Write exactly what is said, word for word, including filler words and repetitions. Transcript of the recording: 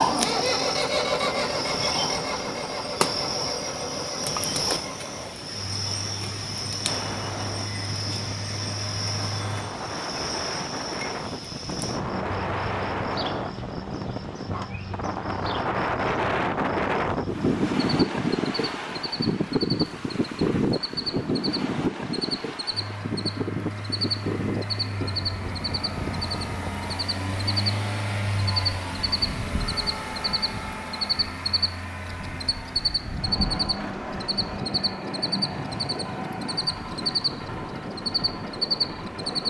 (no speech)